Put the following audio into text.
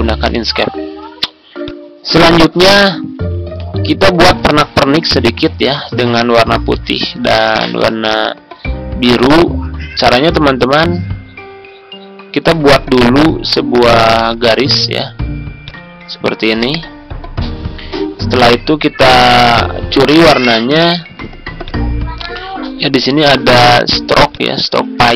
menggunakan Inkscape. Selanjutnya kita buat pernak-pernik sedikit ya dengan warna putih dan warna biru. Caranya teman-teman, kita buat dulu sebuah garis ya seperti ini. Setelah itu kita curi warnanya. Ya di sini ada stroke ya, stroke pie.